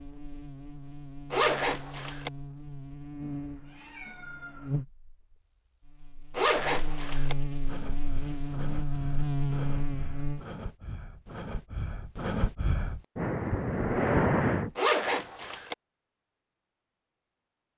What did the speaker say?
(no speech)